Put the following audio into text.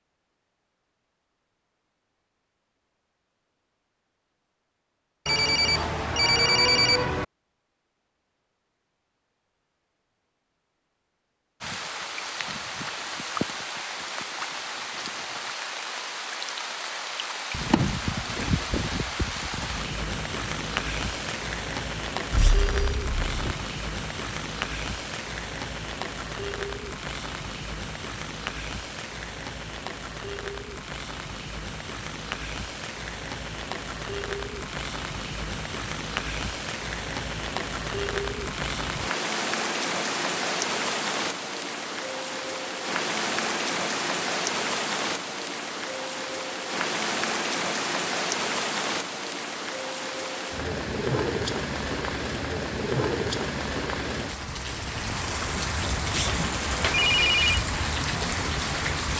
(no speech)